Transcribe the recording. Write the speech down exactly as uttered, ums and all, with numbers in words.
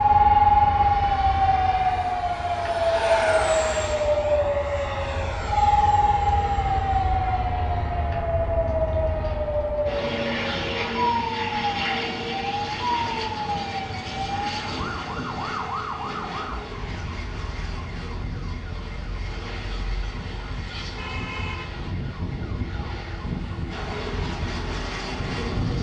(no speech)